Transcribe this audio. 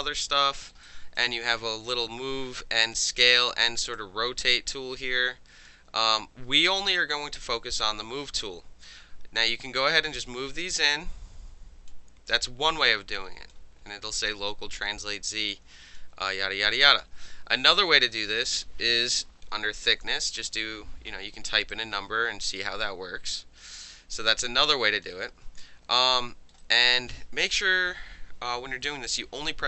other stuff, and you have a little move and scale and sort of rotate tool here. We only are going to focus on the move tool. Now you can go ahead and just move these in. That's one way of doing it, and it'll say local translate Z, yada yada yada. Another way to do this is under thickness, just do, you can type in a number and see how that works. So that's another way to do it. And make sure when you're doing this, you only press